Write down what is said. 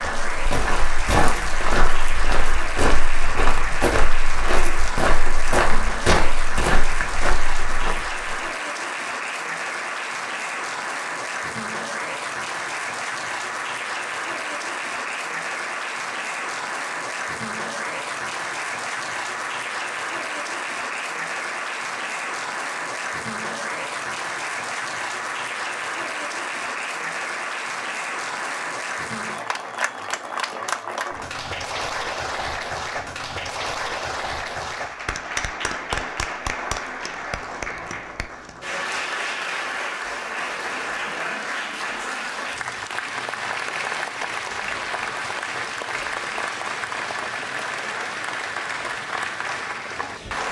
(no speech)